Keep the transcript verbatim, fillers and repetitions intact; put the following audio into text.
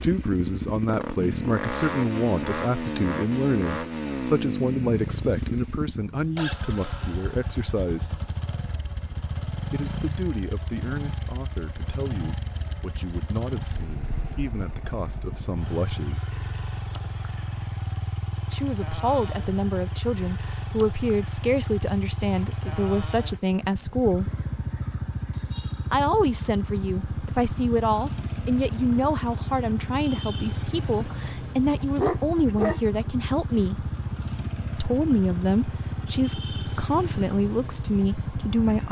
Two bruises on that place mark a certain want of aptitude in learning, such as one might expect in a person unused to muscular exercise. It is the duty of the earnest author to tell you what you would not have seen, even at the cost of some blushes. She was appalled at the number of children who appeared scarcely to understand that there was such a thing as school. I always send for you if I see you at all, and yet you know how hard I'm trying to help these people, and that you are the only one here that can help me. Told me of them. She confidently looks to me to do my